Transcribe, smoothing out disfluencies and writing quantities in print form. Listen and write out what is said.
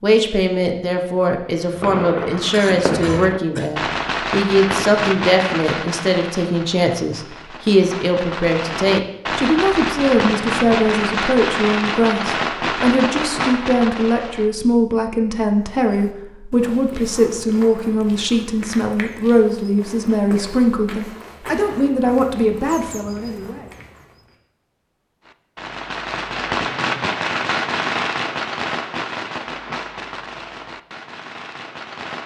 Wage payment, therefore, is a form of insurance to the working man. He gets something definite instead of taking chances he is ill-prepared to take. She did not observe Mr. Fairbairn's approach along the grass, and had just stooped down to lecture a small black and tan terrier, which would persist in walking on the sheet and smelling at the rose leaves as Mary sprinkled them. I don't mean that I want to be a bad fellow in any way.